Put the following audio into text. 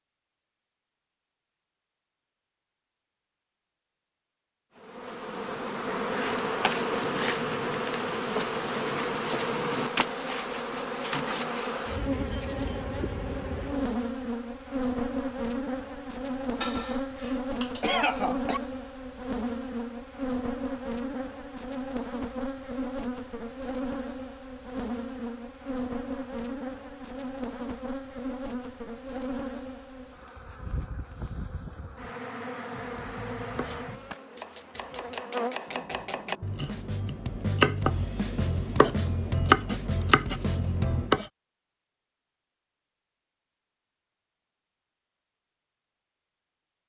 (no speech)